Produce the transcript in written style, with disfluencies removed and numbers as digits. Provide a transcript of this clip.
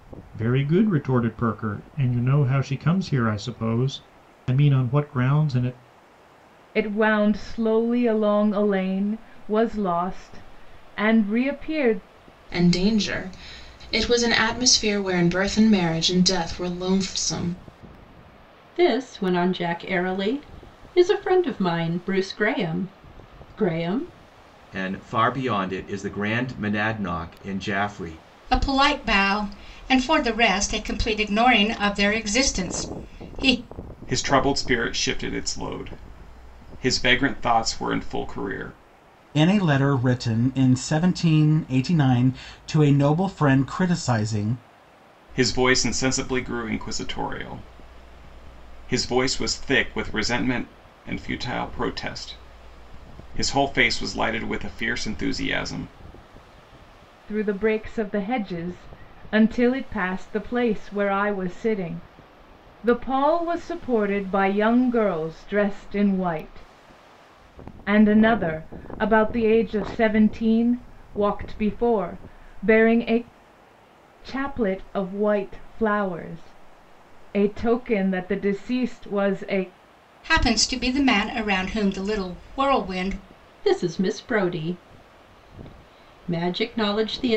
"Very good," retorted Perker. "And you know how she comes here, I suppose? I mean, on what grounds, and It wound slowly along a lane, was lost, and reappeared. And danger. It was an atmosphere wherein birth and marriage and death were loathsome. "This," went on Jack airily, "is a friend of mine, Bruce Graham. Graham?" And far beyond it is the Grand Monadnock in Jaffrey. A polite bow, and for the rest a complete ignoring of their existence. His troubled spirit shifted its load. His vagrant thoughts were in full career. In a letter written in 1789 to a noble friend criticizing, his voice insensibly grew inquisitorial. His voice was thick with resentment and futile protest. His whole face was lighted with a fierce enthusiasm. Through the breaks of the hedges, until it passed the place where I was sitting. The pall was supported by young girls dressed in white. And another, about the age of 17, walked before, bearing a chaplet of white flowers, a token that the deceased was happens to be the man around whom the little whirlwind. "This is Miss Brodie." Madge acknowledged the